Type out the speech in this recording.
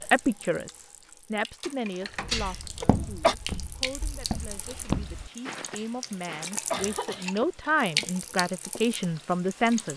Epicurus, an abstemious philosopher who, holding that pleasure to be the chief aim of man, wasted no time in gratification from the senses.